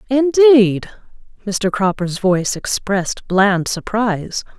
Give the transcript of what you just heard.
"Indeed?" Mr. Cropper's voice expressed bland surprise.